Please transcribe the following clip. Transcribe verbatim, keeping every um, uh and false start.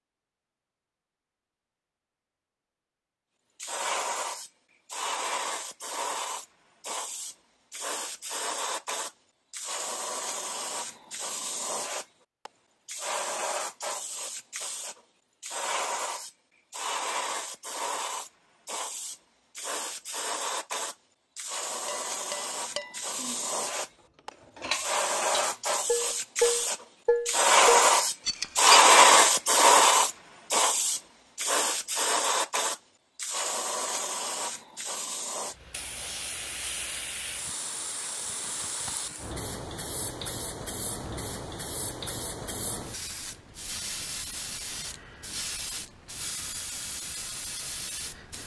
(no speech)